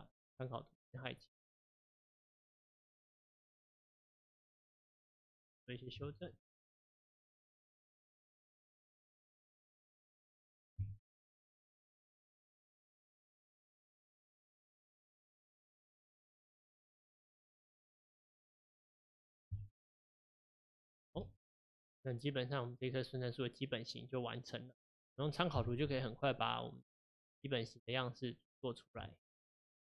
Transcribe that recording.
参考图片害情，做一些修正。那基本上我们这颗孙参数的基本型就完成了，用参考图就可以很快把我们基本型的样式做出来。